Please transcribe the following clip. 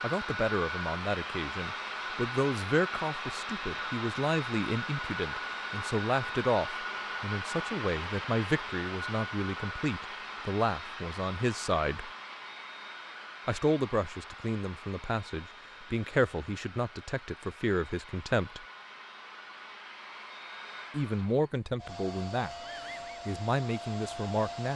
I got the better of him on that occasion, but though Zverkov was stupid, he was lively and impudent, and so laughed it off, and in such a way that my victory was not really complete. The laugh was on his side. I stole the brushes to clean them from the passage, being careful he should not detect it for fear of his contempt. Even more contemptible than that is my making this remark now.